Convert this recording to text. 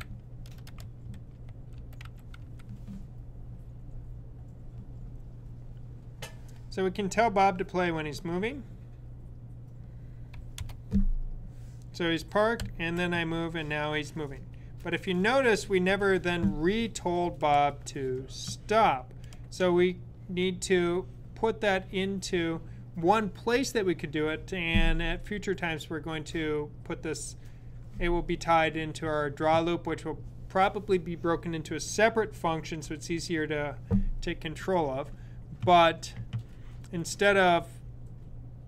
So we can tell Bob to play when he's moving. So he's parked, and then I move, and now he's moving. But if you notice, we never then retold Bob to stop. So we need to put that into one place that we could do it, and at future times we're going to put this, it will be tied into our draw loop, which will probably be broken into a separate function so it's easier to take control of. But instead of